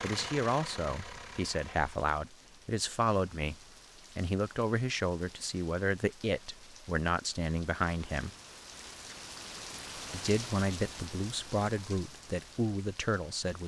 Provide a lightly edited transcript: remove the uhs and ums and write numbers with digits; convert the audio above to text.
"It is here also," he said half aloud. "It has followed me." And he looked over his shoulder to see whether the it were not standing behind him. "I did when I bit the blue-spotted root that Oo the turtle said